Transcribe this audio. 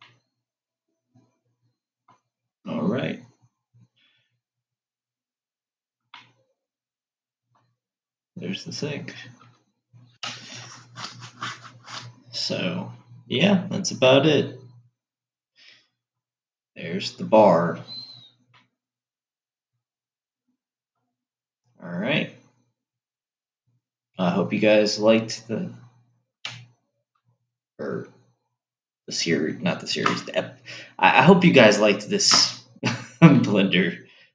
All right. There's the sink. So yeah, that's about it. There's the bar. All right. I hope you guys liked the series, not the series. I hope you guys liked this Blender